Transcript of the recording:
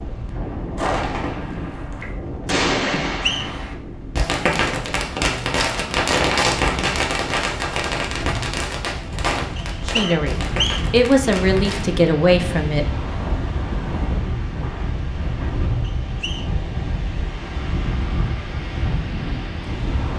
Machinery. It was a relief to get away from it.